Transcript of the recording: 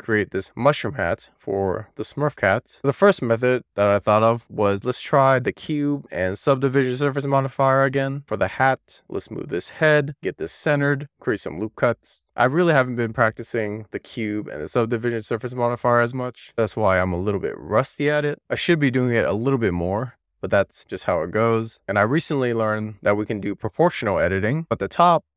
create this mushroom hat for the Smurf cat. The first method that I thought of was, let's try the cube and subdivision surface modifier again. For the hat, let's move this head, get this centered, create some loop cuts. I really haven't been practicing the cube and the subdivision surface modifier as much. That's why I'm a little bit rusty at it. I should be doing it a little bit more, but that's just how it goes. And I recently learned that we can do proportional editing. At the top,